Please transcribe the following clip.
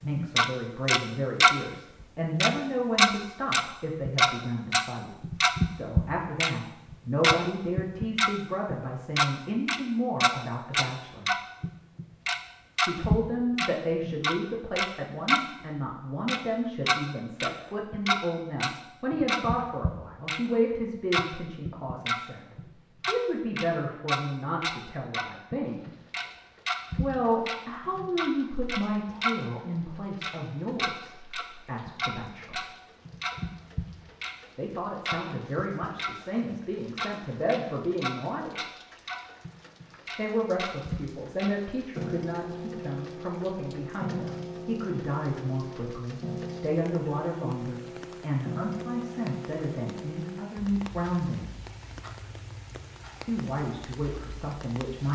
Minks are very brave and very fierce, and never know when to stop if they have begun to fight. So after that, nobody dared tease Big Brother by saying anything more about the Bachelor. He told them that they should leave the place at once, and not one of them should even set foot in the old nest. When he had thought for a while, he waved his big pinching claws and said, "It would be better for me not to tell what I think." "Well, how will you put my tail in place of yours?" asked the Bachelor. They thought it sounded very much the same as being sent to bed for being naughty. They were restless pupils, and their teacher could not keep them from looking behind them. He could dive more quickly, stay underwater longer, and hunt by scent better than any other meat grounding. Too wise to wait for something which might